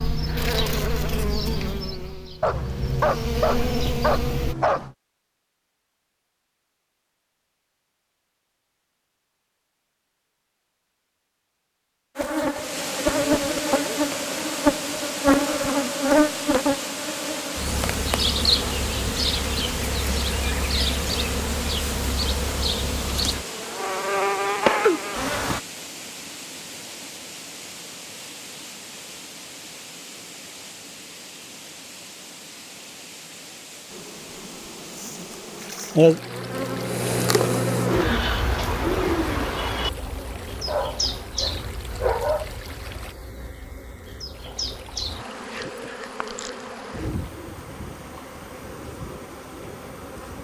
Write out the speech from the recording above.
(no speech)